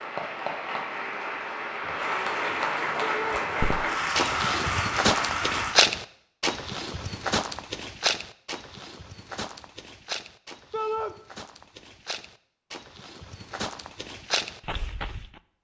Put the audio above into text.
(no speech)